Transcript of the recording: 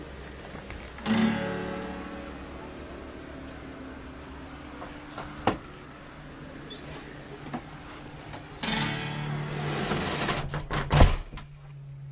(no speech)